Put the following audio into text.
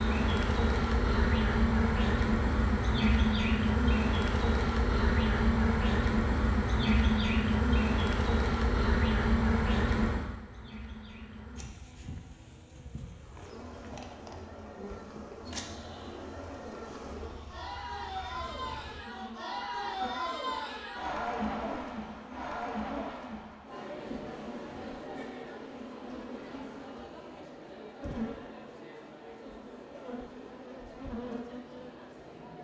(no speech)